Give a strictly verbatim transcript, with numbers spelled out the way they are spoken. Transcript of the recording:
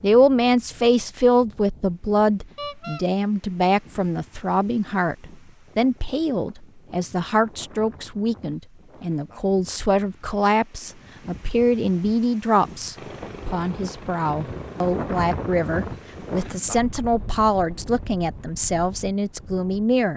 The old man's face filled with the blood dammed back from the throbbing heart, then paled as the heart strokes weakened and the cold sweat of collapse appeared in beady drops upon his brow. The black river, with the sentinel pollards looking at themselves in its gloomy mirror.